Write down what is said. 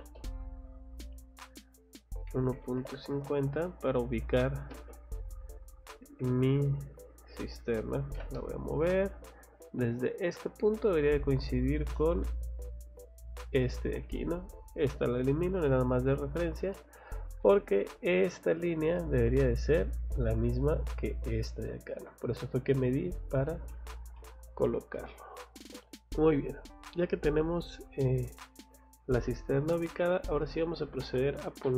1.50 para ubicar mi cisterna. La voy a mover. Desde este punto debería de coincidir con este de aquí, ¿no? Esta la elimino, nada más de referencia, porque esta línea debería de ser la misma que esta de acá, ¿no? Por eso fue que medí para colocarlo. Muy bien, ya que tenemos la cisterna ubicada, ahora sí vamos a proceder a poner